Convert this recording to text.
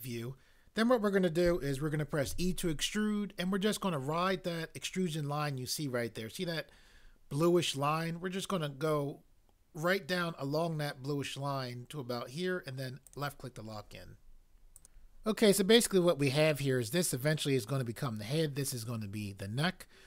view. Then what we're going to do is we're going to press E to extrude, and we're just going to ride that extrusion line you see right there. See that bluish line? We're just going to go right down along that bluish line to about here, and then left click to lock in. Okay, so basically what we have here is this eventually is going to become the head. This is going to be the neck.